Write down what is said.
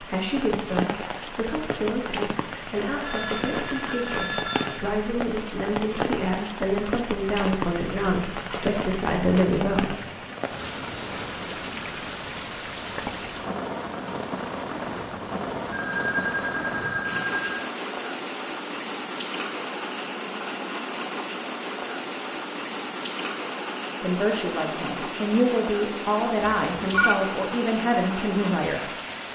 As she did so, the cockatoo opened, and out popped a graceful creature, rising in its length into the air, and then plumping down upon the ground, just beside the Lily Belle. In virtue like him, and you will be all that I, himself, or even heaven can desire.